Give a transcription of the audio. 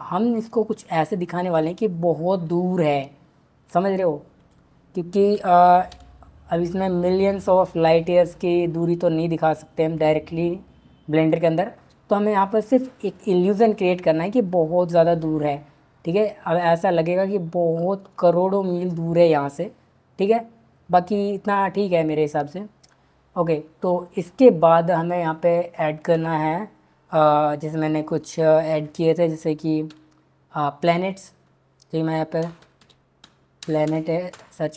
हम इसको कुछ ऐसे दिखाने वाले हैं कि बहुत दूर है, समझ रहे हो, क्योंकि अब इसमें मिलियंस ऑफ लाइट ईयर्स की दूरी तो नहीं दिखा सकते हम डायरेक्टली ब्लेंडर के अंदर। तो हमें यहाँ पर सिर्फ एक इल्यूज़न क्रिएट करना है कि बहुत ज़्यादा दूर है, ठीक है। अब ऐसा लगेगा कि बहुत करोड़ों मील दूर है यहाँ से, ठीक है। बाकी इतना ठीक है मेरे हिसाब से। ओके, तो इसके बाद हमें यहाँ पे ऐड करना है जैसे मैंने कुछ ऐड किए थे, जैसे कि प्लैनेट्स। ठीक, मैं यहाँ पे प्लैनेट है सर्च